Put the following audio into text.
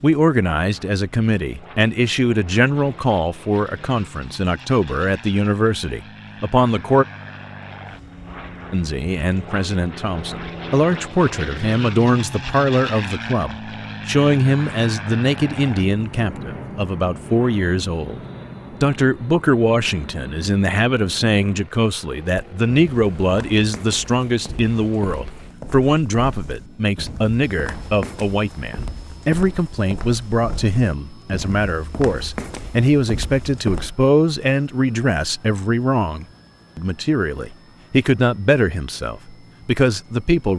We organized as a committee and issued a general call for a conference in October at the university. Upon the court and President Thompson. A large portrait of him adorns the parlor of the club, showing him as the naked Indian captive of about 4 years old. Dr. Booker Washington is in the habit of saying jocosely that the Negro blood is the strongest in the world, for 1 drop of it makes a nigger of a white man. Every complaint was brought to him as a matter of course, and he was expected to expose and redress every wrong. Materially, he could not better himself, because the people